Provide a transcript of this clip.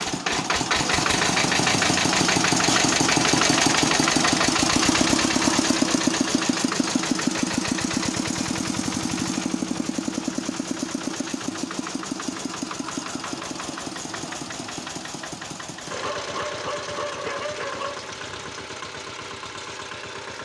(no speech)